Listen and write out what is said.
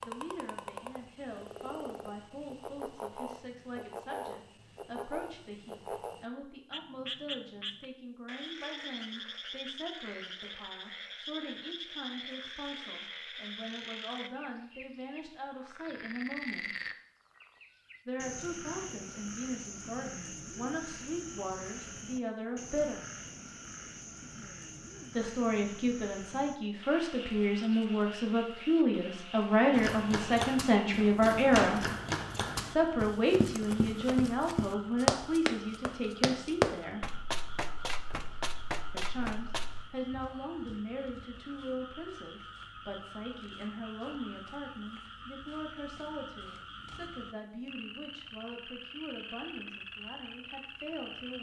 The leader of the ant hill, followed by whole hosts of his six-legged subjects, approached the heap, and with the utmost diligence, taking grain by grain, they separated the pile, sorting each kind to its parcel, and when it was all done, they vanished out of sight in a moment. There are 2 fountains in Venus's garden, one of sweet waters, the other of bitter. The story of Cupid and Psyche first appears in the works of Apuleius, a writer of the 2nd century of our era. Supper awaits you in the adjoining alcove when it pleases you to take your seat there. Perchance had now long been married to 2 royal princes, but Psyche, in her lonely apartment, deplored her solitude, sick of that beauty which, while it procured abundance of flattery, had failed to